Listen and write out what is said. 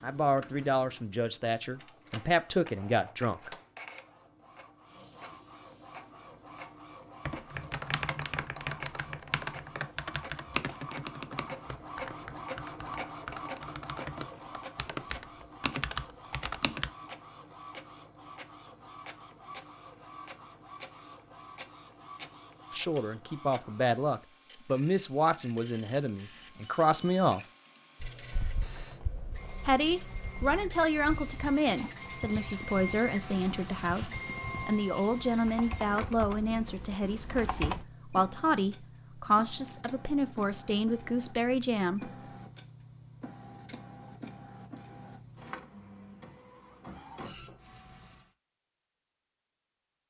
I borrowed $3 from Judge Thatcher, and Pap took it and got drunk. Shoulder and keep off the bad luck, but Miss Watson was ahead of me and crossed me off. Hetty, run and tell your uncle to come in, said Mrs. Poyser as they entered the house, and the old gentleman bowed low in answer to Hetty's curtsy, while Totty, conscious of a pinafore stained with gooseberry jam,